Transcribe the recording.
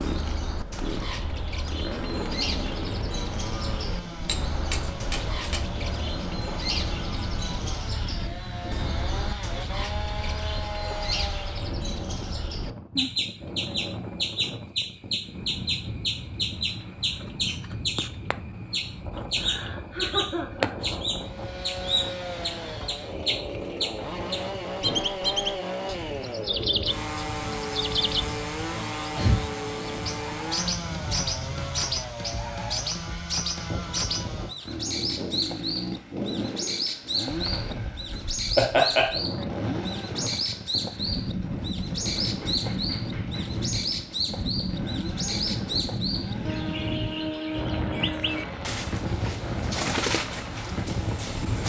(no speech)